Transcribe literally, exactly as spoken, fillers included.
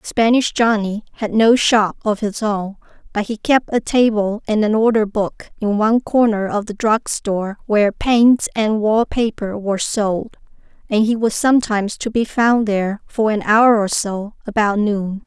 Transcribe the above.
Spanish Johnny had no shop of his own, but he kept a table and an order book in one corner of the drugstore where paints and wallpaper were sold, and he was sometimes to be found there for an hour or so about noon.